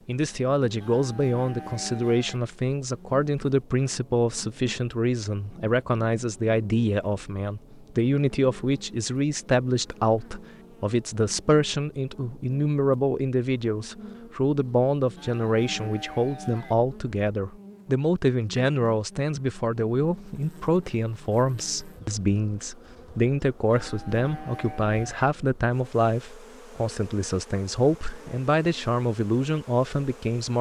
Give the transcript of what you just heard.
In this theology goes beyond the consideration of things according to the principle of sufficient reason and recognizes the idea of man, the unity of which is re-established out of its dispersion into innumerable individuals through the bond of generation which holds them all together. The motive in general stands before the will in protean forms as beings. The intercourse with them occupies half the time of life, constantly sustains hope, and by the charm of illusion often becomes more